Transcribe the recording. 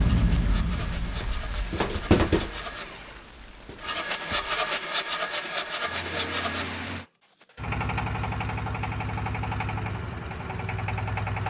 (no speech)